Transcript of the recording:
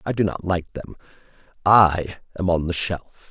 I do not like them. I am on the shelf.